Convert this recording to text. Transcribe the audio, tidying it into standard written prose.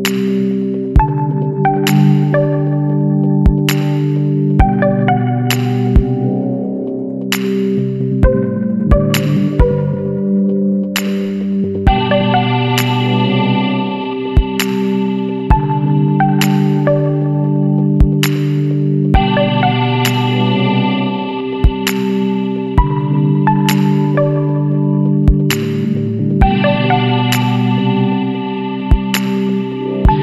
(no speech)